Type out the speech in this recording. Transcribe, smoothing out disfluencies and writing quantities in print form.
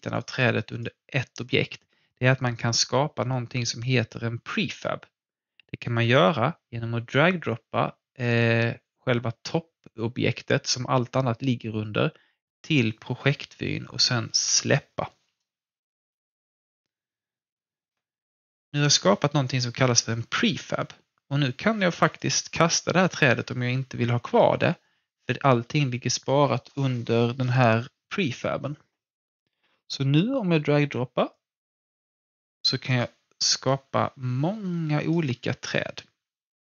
vikten av trädet under ett objekt, det är att man kan skapa någonting som heter en prefab. Det kan man göra genom att drag-droppa själva toppobjektet som allt annat ligger under till projektvyn och sen släppa. Nu har jag skapat någonting som kallas för en prefab. Och nu kan jag faktiskt kasta det här trädet om jag inte vill ha kvar det. För allting ligger sparat under den här prefaben. Så nu om jag drag-droppar så kan jag skapa många olika träd.